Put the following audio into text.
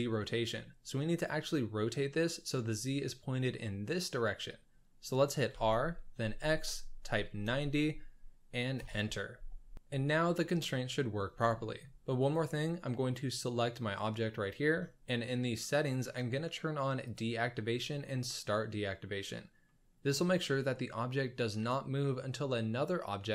rotation. So we need to actually rotate this so the Z is pointed in this direction. So let's hit R, then X, type 90, and enter. And now the constraint should work properly. But one more thing, I'm going to select my object right here, and in these settings, I'm going to turn on deactivation and start deactivation. This will make sure that the object does not move until another object